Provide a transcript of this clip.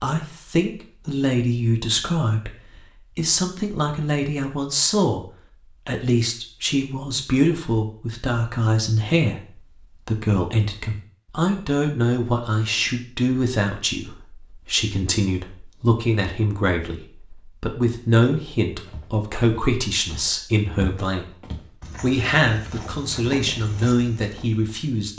I think the lady you described is something like a lady I once saw. At least, she was beautiful, with dark eyes and hair." The girl ended. "I don't know what I should do without you," she continued, looking at him gravely, but with no hint of coquettishness in her glance. "We have the consolation of knowing that he refused